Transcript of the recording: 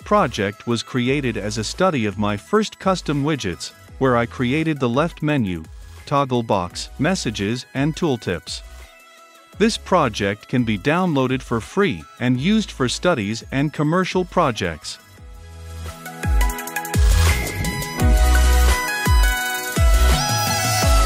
project was created as a study of my first custom widgets, where I created the left menu, toggle box, messages, and tooltips. This project can be downloaded for free and used for studies and commercial projects.